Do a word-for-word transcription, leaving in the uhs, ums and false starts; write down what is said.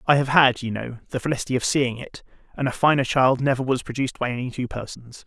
I have had, you know, the felicity of seeing it, and a finer child never was produced by any two persons.